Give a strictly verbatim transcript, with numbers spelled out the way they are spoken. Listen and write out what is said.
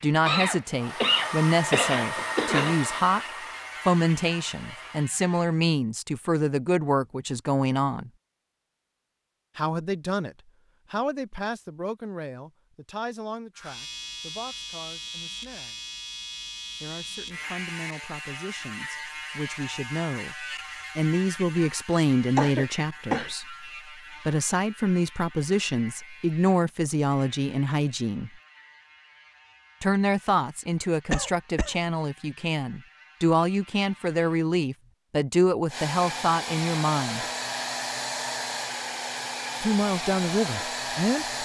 Do not hesitate, when necessary, to use hot, fomentation, and similar means to further the good work which is going on. How had they done it? How had they passed the broken rail, the ties along the track, the boxcars, and the snags? There are certain fundamental propositions which we should know, and these will be explained in later chapters. But aside from these propositions, ignore physiology and hygiene. Turn their thoughts into a constructive channel if you can. Do all you can for their relief, but do it with the health thought in your mind. Two miles down the river, and